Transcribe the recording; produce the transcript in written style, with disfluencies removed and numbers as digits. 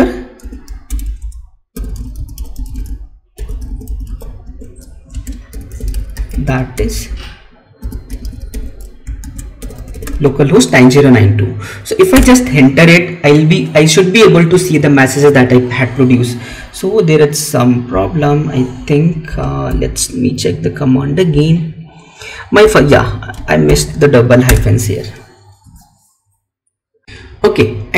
that is localhost 9092. So if I just enter it, I should be able to see the messages that I had produced. So there is some problem, I think. Let me check the command again. I missed the double hyphens here. Okay,